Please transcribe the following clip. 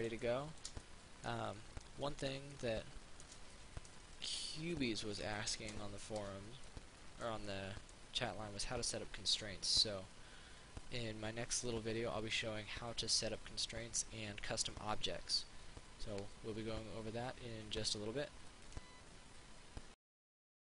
ready to go. One thing that Cubies was asking on the forums, or on the chat line, was how to set up constraints. So in my next little video I'll be showing how to set up constraints and custom objects. So we'll be going over that in just a little bit.